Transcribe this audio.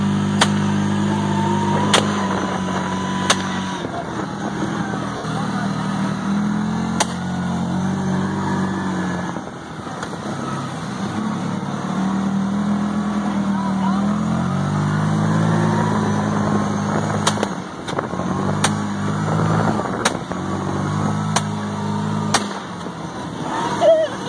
(no speech)